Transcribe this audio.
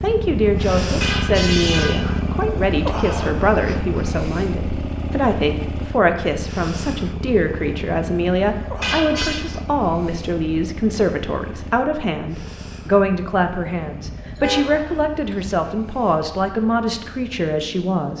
"Thank you, dear Joseph," said Amelia, quite ready to kiss her brother if he were so minded. "And I think, for a kiss from such a dear creature as Amelia, I would purchase all Mr. Lee's conservatories out of hand," going to clap her hands, but she recollected herself and paused like a modest creature as she was.